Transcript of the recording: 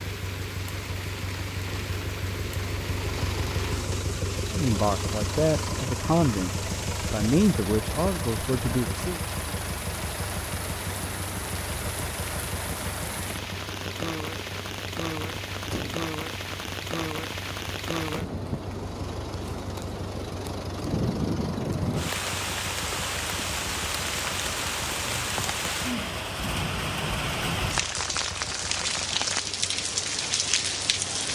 Box like that as a convent, by means of which articles were to be received.